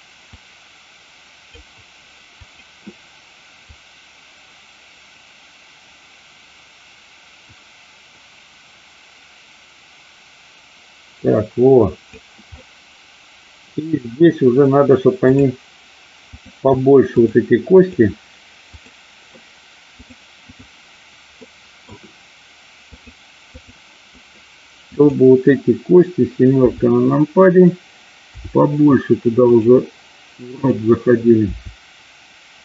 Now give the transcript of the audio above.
Так, вот. И здесь уже надо, чтобы они побольше, вот эти кости. Чтобы вот эти кости, семерка на нампаде, побольше туда уже в рот заходили.